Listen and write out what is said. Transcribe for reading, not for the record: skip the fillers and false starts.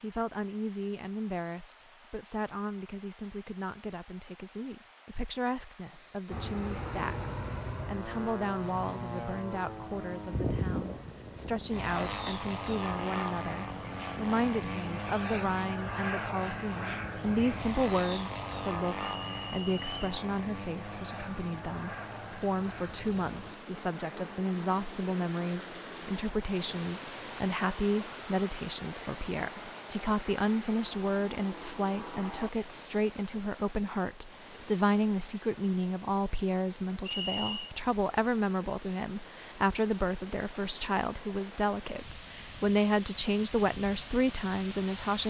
He felt uneasy and embarrassed, but sat on because he simply could not get up and take his leave. The picturesqueness of the chimney stacks and tumble-down walls of the burned-out quarters of the town, stretching out and concealing one another, reminded him of the Rhine and the Colosseum, and these simple words, the look, and the expression on her face which accompanied them, formed for 2 months the subject of inexhaustible memories, interpretations, and happy meditations for Pierre. She caught the unfinished word in its flight and took it straight into her open heart, divining the secret meaning of all Pierre's mental travail, a trouble ever memorable to him after the birth of their first child, who was delicate, when they had to change the wet nurse 3 times and Natásha